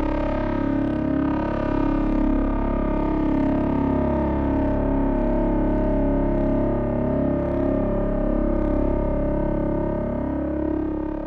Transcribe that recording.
(no speech)